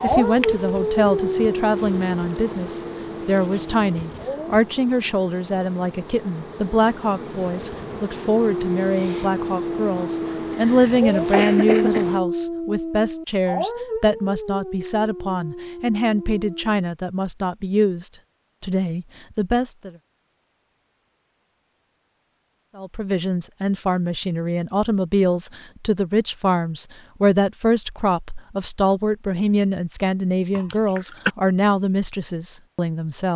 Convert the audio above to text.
If he went to the hotel to see a travelling man on business, there was Tiny, arching her shoulders at him like a kitten. The Black Hawk boys looked forward to marrying Black Hawk girls, and living in a brand new little house with best chairs that must not be sat upon, and hand-painted china that must not be used. Today, the best that sell provisions and farm machinery and automobiles to the rich farms where that first crop of stalwart Bohemian and Scandinavian girls are now the mistresses themselves.